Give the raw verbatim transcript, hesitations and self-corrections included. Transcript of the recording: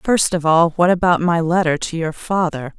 First of all, what about my letter to your father?